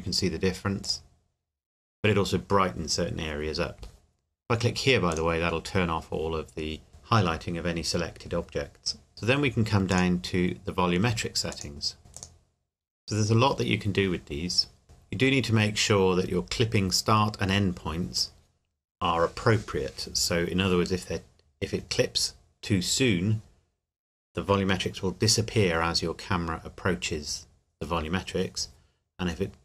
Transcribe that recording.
you can see the difference, but it also brightens certain areas up. If I click here, by the way, that'll turn off all of the highlighting of any selected objects. So then we can come down to the volumetric settings. So there's a lot that you can do with these. You do need to make sure that your clipping start and end points are appropriate. So in other words, if it clips too soon, the volumetrics will disappear as your camera approaches the volumetrics, and if it